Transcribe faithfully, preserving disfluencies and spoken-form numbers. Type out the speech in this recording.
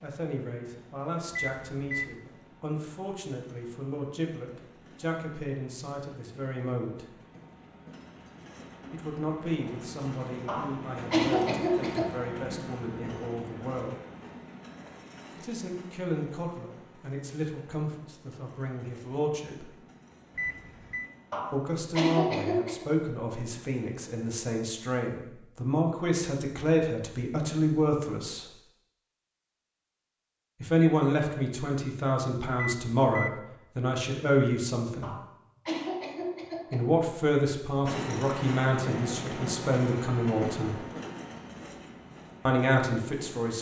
At any rate, I'll ask Jack to meet you. Unfortunately for Lord Giblett, Jack appeared in sight at this very moment. It would not be with somebody who I have learned to think the very best woman in all the world. It isn't Killancodlem and its little comforts that are bringing his lordship. Augusta Mowbray had spoken of his Phoenix in the same strain. The Marquis had declared her to be utterly worthless. If anyone left me twenty thousand pounds tomorrow, then I should owe you something. In what furthest part of the Rocky Mountains should we spend the coming autumn? Dining out in Fitzroy